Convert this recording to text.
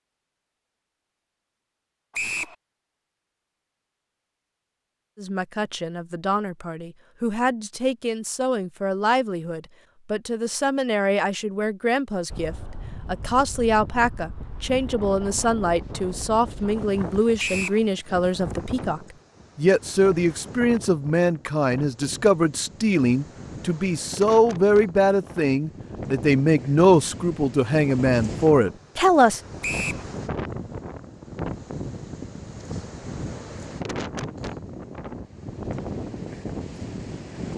McCutcheon of the Donner Party, who had to take in sewing for a livelihood, but to the seminary I should wear Grandpa's gift, a costly alpaca, changeable in the sunlight to soft mingling bluish and greenish colors of the peacock. Yet, sir, the experience of mankind has discovered stealing to be so very bad a thing that they make no scruple to hang a man for it. Tell us.